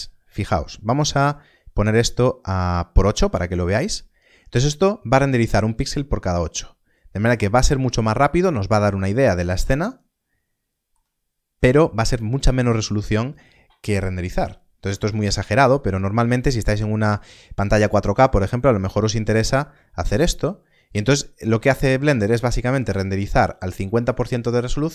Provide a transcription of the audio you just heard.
Fijaos, vamos a poner esto por 8 para que lo veáis. Entonces esto va a renderizar un píxel por cada 8. De manera que va a ser mucho más rápido, nos va a dar una idea de la escena, pero va a ser mucha menos resolución que renderizar. Entonces esto es muy exagerado, pero normalmente si estáis en una pantalla 4K, por ejemplo, a lo mejor os interesa hacer esto. Y entonces lo que hace Blender es básicamente renderizar al 50% de resolución